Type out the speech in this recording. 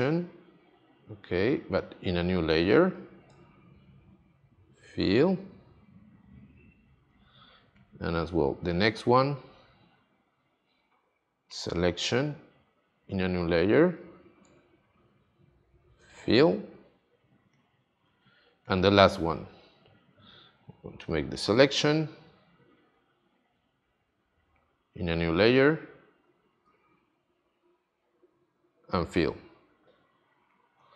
Okay, but in a new layer. Fill. And as well, the next one, selection in a new layer, fill, and the last one, I'm going to make the selection in a new layer and fill.